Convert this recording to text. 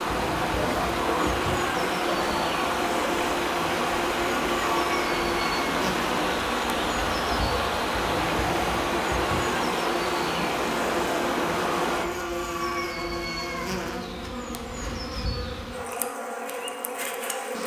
(no speech)